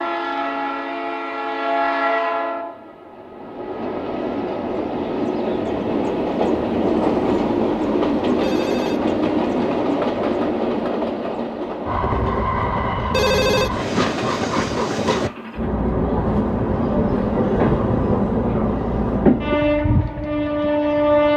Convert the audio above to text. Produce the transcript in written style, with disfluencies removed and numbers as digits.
(no speech)